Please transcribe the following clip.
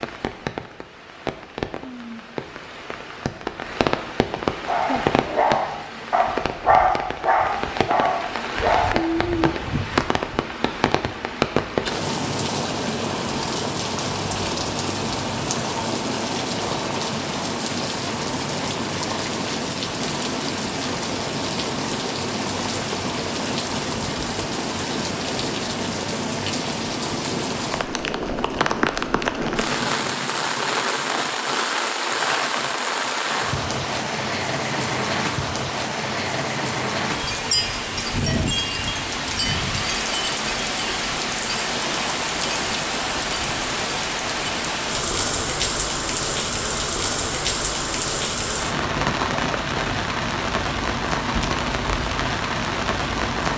(no speech)